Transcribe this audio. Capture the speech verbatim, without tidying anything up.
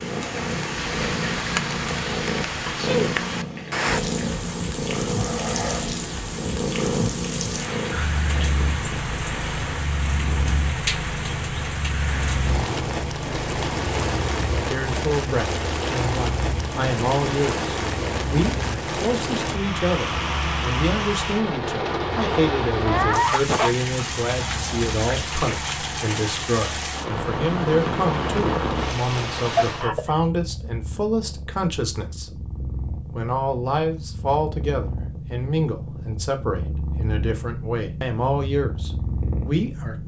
You're in full breath. I am all yours. We, closest to each other, and we understand each other. I hated everything earthly and was glad to see it all punished and destroyed. And for him there come, too, moments of the profoundest and fullest consciousness, when all lives fall together and mingle and separate in a different way. I am all yours. We are